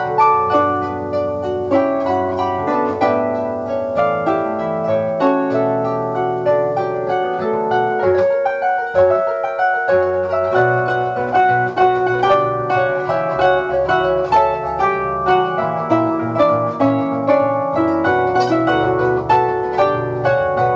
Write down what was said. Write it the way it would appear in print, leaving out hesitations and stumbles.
(no speech)